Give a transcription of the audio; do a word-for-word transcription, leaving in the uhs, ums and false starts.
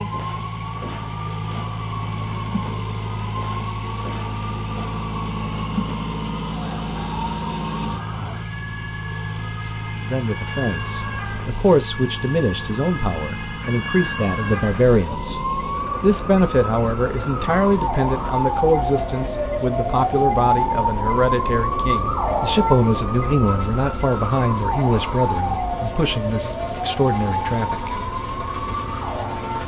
Then with the Franks, a course which diminished his own power and increased that of the barbarians. This benefit, however, is entirely dependent on the coexistence with the popular body of an hereditary king. The shipowners of New England were not far behind their English brethren in pushing this extraordinary traffic.